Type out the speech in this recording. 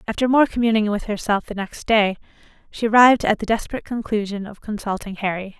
After more communing with herself the next day, she arrived at the desperate conclusion of consulting Harry.